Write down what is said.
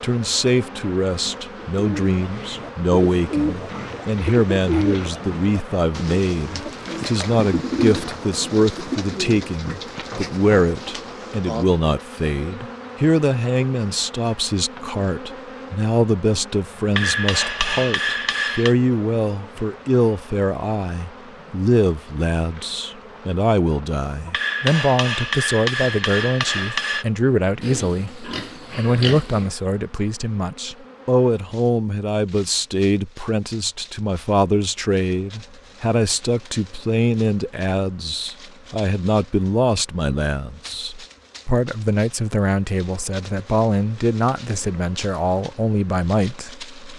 Turn safe to rest, no dreams, no waking. And here, man, here's the wreath I've made. 'Tis not a gift that's worth the taking, but wear it, and it will not fade. Here the hangman stops his cart. Now the best of friends must part. Fare you well, for ill fare I. Live, lads, and I will die. Then Balin took the sword by the girdle and sheath, and drew it out easily. And when he looked on the sword, it pleased him much. Oh, at home had I but stayed, prenticed to my father's trade. Had I stuck to plane and adze, I had not been lost, my lads. Part of the Knights of the Round Table said that Balin did not this adventure all only by might,